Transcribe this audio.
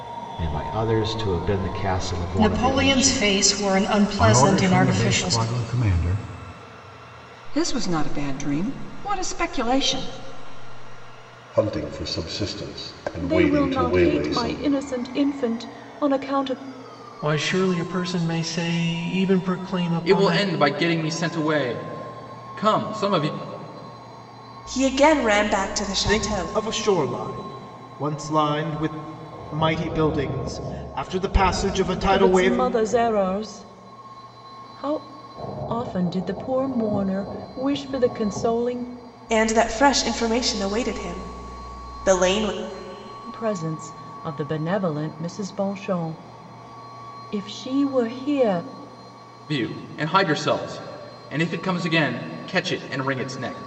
and by others to have been the castle of one Napoleon's face wore an unpleasant and artificial squadron commander. This was not a bad dream. What a speculation. Hunting for subsistence and waiting to waylay my innocent infant on account of... Why, surely a person may say, even proclaim upon... It will end by getting me sent away. Come, some of you... He again ran back to the chateau. Think of a shoreline, once lined with mighty buildings, after the passage of a tidal wave... mother's errors. How often did the poor mourner wish for the consoling... And that fresh information awaited him. The lane with... presence of the benevolent Mrs. Beauchamp. If she were here... View, and hide yourselves. And if it comes again, catch it and wring its neck.